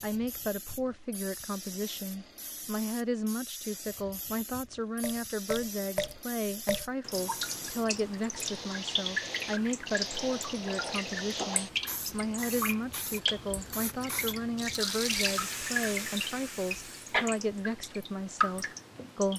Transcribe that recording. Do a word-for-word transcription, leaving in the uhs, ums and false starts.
I make but a poor figure at composition. My head is much too fickle. My thoughts are running after birds' eggs, play, and trifles, till I get vexed with myself. I make but a poor figure at composition. My head is much too fickle. My thoughts are running after birds' eggs, play, and trifles, till I get vexed with myself. Go.